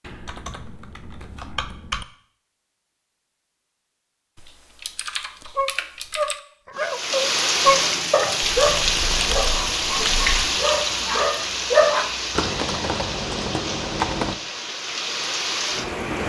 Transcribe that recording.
(no speech)